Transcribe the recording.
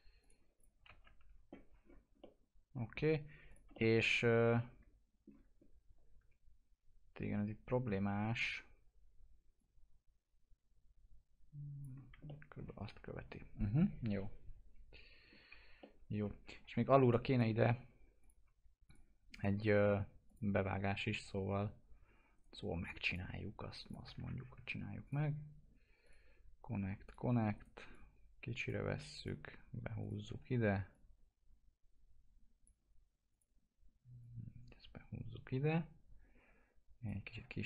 Oké. És igen, ez itt problémás. Körülbelül azt követi. Jó. Jó. És még alulra kéne ide egy bevágás is, szóval megcsináljuk, azt mondjuk, hogy csináljuk meg. Connect, kicsire vesszük, behúzzuk ide. Ezt behúzzuk ide. Egy kicsit